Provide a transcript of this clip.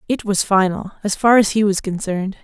It was final, as far as he was concerned.